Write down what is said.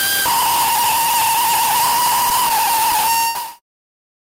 (no speech)